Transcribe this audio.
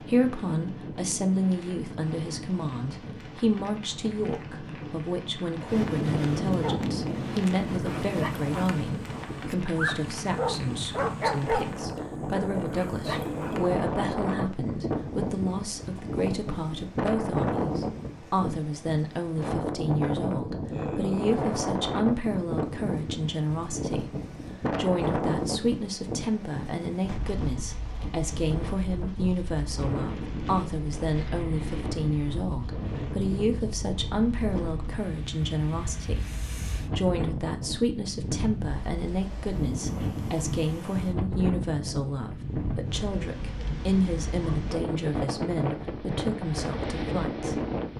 Hereupon, assembling the youth under his command, he marched to York, of which, when Corbin had intelligence, he met with a very great army, composed of Saxons, Scots, and Picts, by the river Douglas, where a battle happened, with the loss of the greater part of both armies. Arthur was then only 15 years old, but a youth of such unparalleled courage and generosity, joined with that sweetness of temper and innate goodness, as gained for him universal love. Arthur was then only 15 years old, but a youth of such unparalleled courage and generosity, joined with that sweetness of temper and innate goodness, as gained for him universal love. But Cheldric, in his imminent danger of his men, betook himself to flight.